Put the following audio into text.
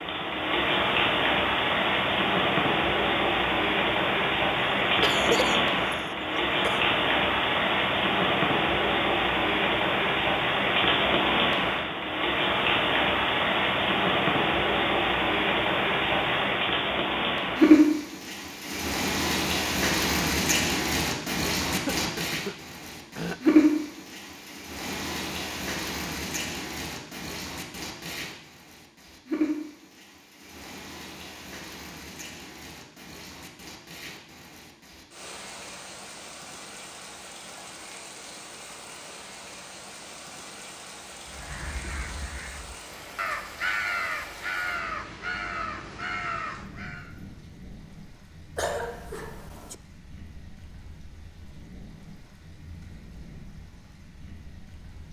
(no speech)